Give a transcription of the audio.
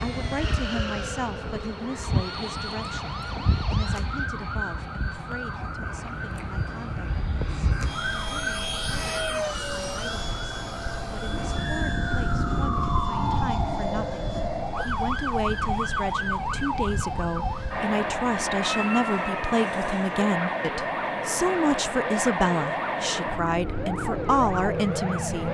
I would write to him myself, but he mislaid his direction, and as I hinted above, I'm afraid he took something of my conduct amiss. But in this horrid place one can find time for nothing. He went away to his regiment 2 days ago, and I trust I shall never be plagued with him again. So much for Isabella, she cried, and for all our intimacy.